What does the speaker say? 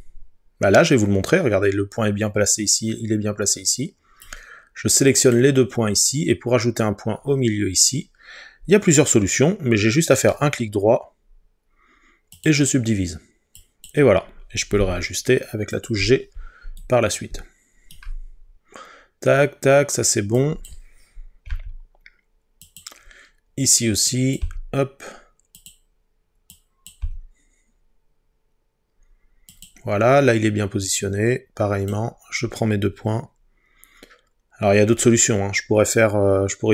Bah là, je vais vous le montrer, regardez, le point est bien placé ici, il est bien placé ici. Je sélectionne les 2 points ici, et pour ajouter un point au milieu ici, il y a plusieurs solutions, mais j'ai juste à faire un clic droit, et je subdivise. Et voilà, et je peux le réajuster avec la touche G par la suite. Tac, tac, ça c'est bon. Ici aussi, hop. Voilà, là il est bien positionné. Pareillement, je prends mes 2 points. Alors il y a d'autres solutions, hein. Je pourrais